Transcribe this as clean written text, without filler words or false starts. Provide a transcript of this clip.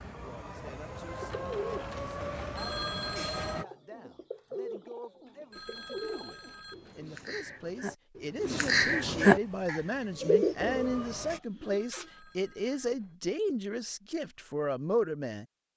Stand up too soon, step out and jot down, letting go of everything to do with. In the first place, it isn't appreciated by the management, and in the second place, it is a dangerous gift for a motorman.